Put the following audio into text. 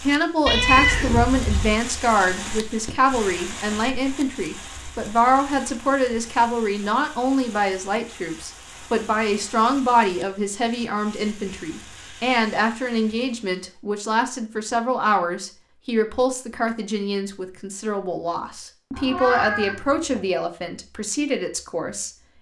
Hannibal attacks the Roman advance guard with his cavalry and light infantry, but Varro had supported his cavalry not only by his light troops, but by a strong body of his heavy armed infantry, and after an engagement which lasted for several hours, he repulsed the Carthaginians with considerable loss. People at the approach of the elephant preceded its course,